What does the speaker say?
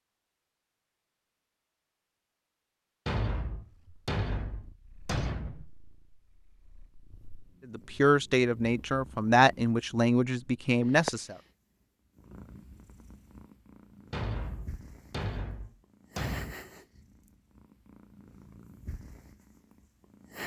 The pure state of nature from that in which languages became necessary.